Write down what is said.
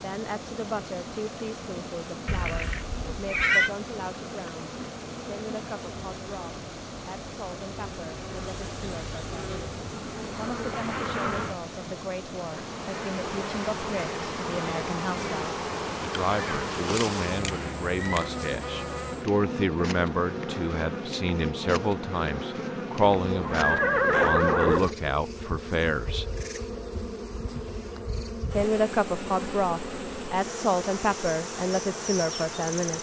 Then add to the butter 2 teaspoonfuls of flour. Mix but don't allow to brown. Stir with a cup of hot broth. Add salt and pepper and let it simmer for 10 minutes. One of the beneficial results of the Great War has been the teaching of grit to the American housewife. Driver, the little man with a gray mustache. Dorothy remembered to have seen him several times crawling about on the lookout for fares. Fill with a cup of hot broth. Add salt and pepper and let it simmer for 10 minutes.